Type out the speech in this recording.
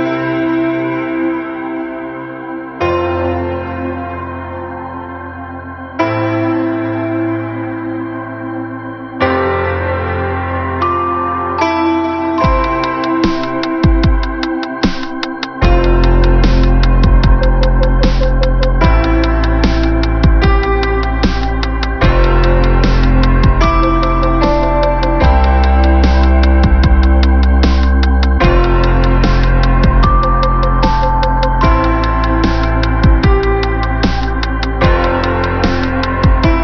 (no speech)